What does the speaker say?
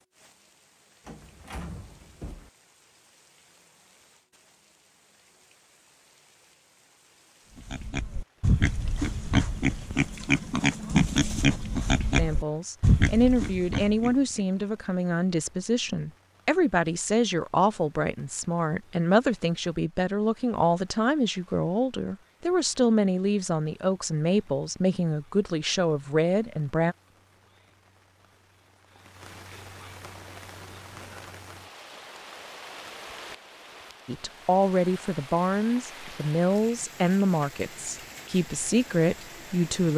And interviewed anyone who seemed of a coming-on disposition. Everybody says you're awful bright and smart, and Mother thinks you'll be better looking all the time as you grow older. There were still many leaves on the oaks and maples, making a goodly show of red and brown. All ready for the barns, the mills, and the markets. Keep a secret, you two